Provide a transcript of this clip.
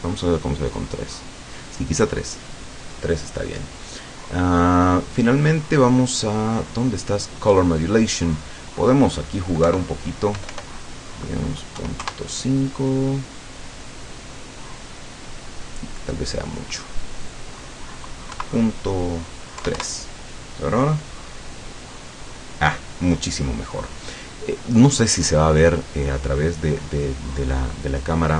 Vamos a ver cómo se ve con 3. Sí, quizá 3. 3 está bien. Finalmente vamos a... ¿dónde estás? Color Modulation. Podemos aquí jugar un poquito. Digamos 0.5. Tal vez sea mucho. 0.3. ¿Ahora? Muchísimo mejor. No sé si se va a ver a través de la cámara